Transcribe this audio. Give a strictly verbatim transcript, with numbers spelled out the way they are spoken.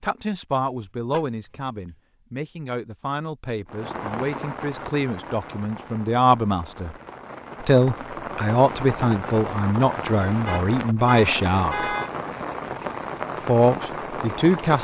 Captain Spark was below in his cabin, making out the final papers and waiting for his clearance documents from the harbour master. Still, I ought to be thankful I'm not drowned or eaten by a shark. Folks, the two cast